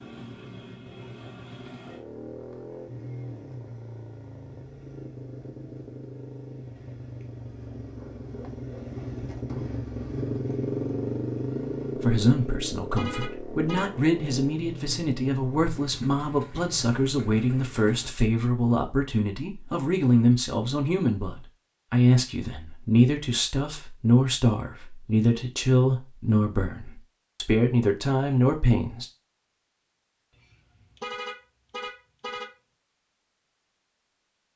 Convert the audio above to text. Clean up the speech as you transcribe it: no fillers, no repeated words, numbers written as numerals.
For his own personal comfort, would not rid his immediate vicinity of a worthless mob of bloodsuckers awaiting the first favourable opportunity of regaling themselves on human blood. I ask you, then, neither to stuff nor starve, neither to chill nor burn, spared neither time nor pains.